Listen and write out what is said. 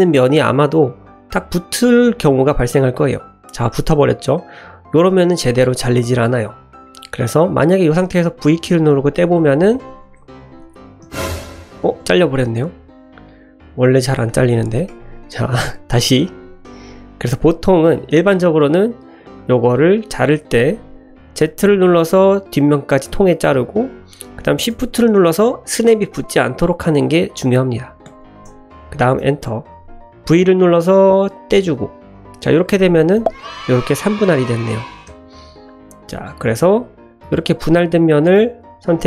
면이 아마도 딱 붙을 경우가 발생할 거예요. 자, 붙어버렸죠. 요러면은 제대로 잘리질 않아요. 그래서 만약에 이 상태에서 V키를 누르고 떼보면은 잘려버렸네요. 원래 잘 안 잘리는데. 자, 다시. 그래서 보통은 일반적으로는 요거를 자를 때 Z를 눌러서 뒷면까지 통에 자르고 그 다음 Shift를 눌러서 스냅이 붙지 않도록 하는 게 중요합니다. 그 다음 엔터, V를 눌러서 떼주고, 자, 이렇게 되면은 이렇게 3분할이 됐네요. 자, 그래서 이렇게 분할된 면을